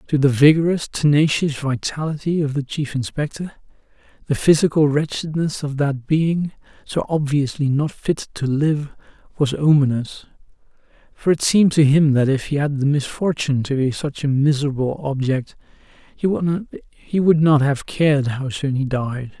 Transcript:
to the vigorous, tenacious vitality of the Chief Inspector, the physical wretchedness of that being, so obviously not fit to live, was ominous, for it seemed to him that if he had the misfortune to be such a miserable object, he would not have cared how soon he died.